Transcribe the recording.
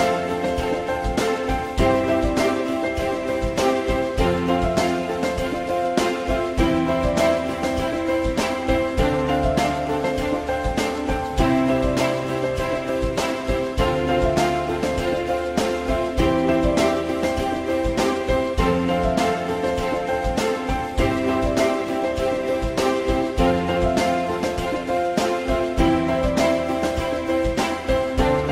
(no speech)